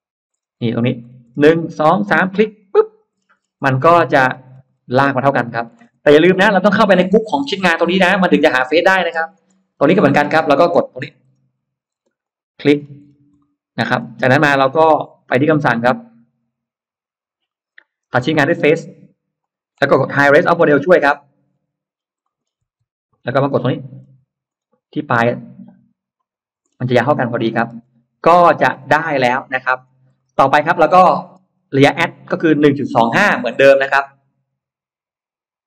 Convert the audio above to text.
นี่ตรงนี้1 2 3คลิกปุ๊บมันก็จะลากมาเท่ากันครับแต่อย่าลืมนะเราต้องเข้าไปในกลุ่มของชิ้นงานตรงนี้นะมันถึงจะหาเฟซได้นะครับตรงนี้ก็เหมือนกันครับเราก็กดตรงนี้คลิกนะครับจากนั้นมาเราก็ไปที่คำสั่งครับตัดชิ้นงานด้วยเฟซแล้วก็กด High Res of Model ช่วยครับแล้วก็มากดตรงนี้ที่ปลายมันจะยาวเท่ากันพอดีครับก็จะได้แล้วนะครับต่อไปครับแล้วก็ระยะแอดก็คือ 1.25 เหมือนเดิมนะครับ